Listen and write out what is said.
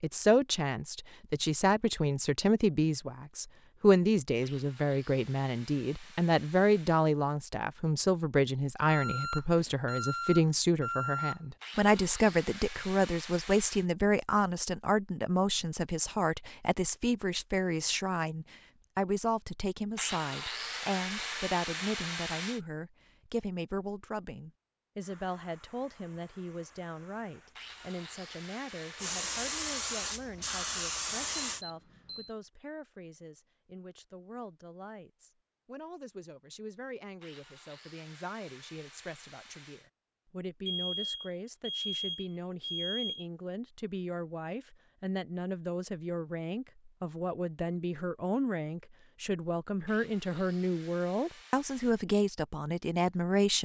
It so chanced that she sat between Sir Timothy Beeswax, who in these days was a very great man indeed, and that very Dolly Longstaff whom Silverbridge in his irony had proposed to her as a fitting suitor for her hand. When I discovered that Dick Carruthers was wasting the very honest and ardent emotions of his heart at this feverish faery's shrine, I resolved to take him aside, and, without admitting that I knew her, give him a verbal drubbing. Isabel had told him that he was downright, and in such a matter he had hardly as yet learned how to express himself with those paraphrases in which the world delights. When all this was over, she was very angry with herself for the anxiety she had expressed about Tregear. Would it be no disgrace that she should be known here in England to be your wife, and that none of those of your rank, of what would then be her own rank, should welcome her into her new world? Thousands who have gazed upon it in admiration